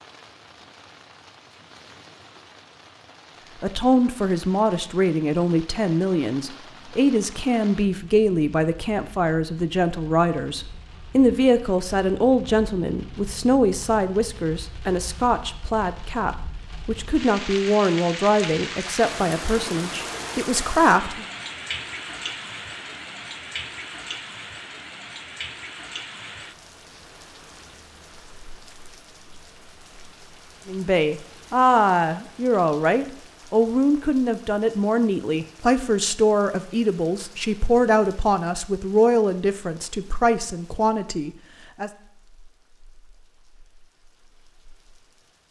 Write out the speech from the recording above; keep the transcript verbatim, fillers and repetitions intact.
Atoned for his modest rating at only ten millions, ate his canned beef gaily by the campfires of the gentle riders. In the vehicle sat an old gentleman with snowy side whiskers and a Scotch plaid cap, which could not be worn while driving except by a personage. It was Kraft. In Bay. Ah, you're all right. O'Roon couldn't have done it more neatly. Pfeiffer's store of eatables she poured out upon us with royal indifference to price and quantity, as